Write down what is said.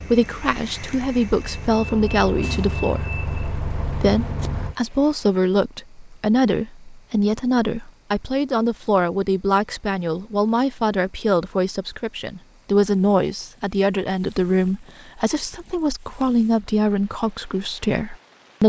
With a crash 2 heavy books fell from the gallery to the floor. Then, as Bolsover looked, another, and yet another. I played on the floor with a black spaniel while my father appealed for a subscription. There was a noise at the other end of the room, as if something was crawling up the iron corkscrew stair.